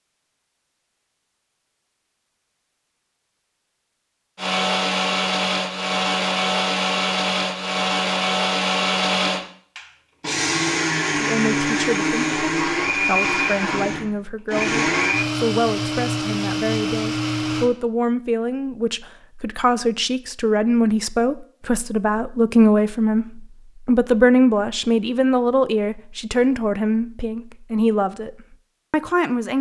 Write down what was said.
The principal, felt Frank's liking of her girlhood, so well expressed to him that very day, but with the warm feeling which could cause her cheeks to redden when he spoke, twisted about, looking away from him. But the burning blush made even the little ear she turned toward him pink, and he loved it. My client was